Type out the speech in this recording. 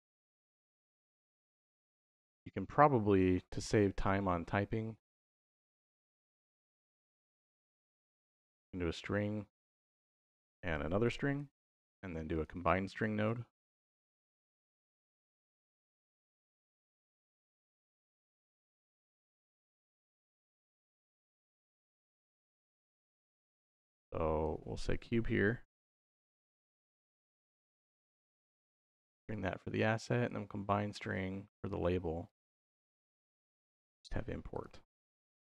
You can probably, to save time on typing, do a string and another string, and then do a combined string node. So we'll say cube here. Bring that for the asset, and then combine string for the label. Just have import.